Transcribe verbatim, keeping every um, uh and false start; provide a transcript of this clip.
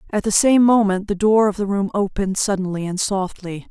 At the same moment, the door of the room opened suddenly and softly.